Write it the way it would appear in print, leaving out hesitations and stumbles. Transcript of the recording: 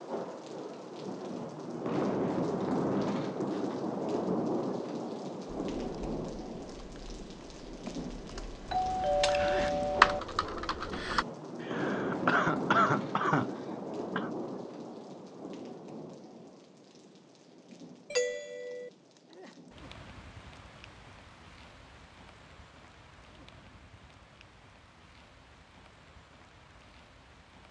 (no speech)